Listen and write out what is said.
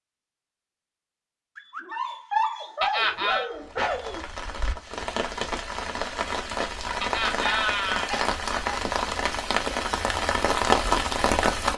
(no speech)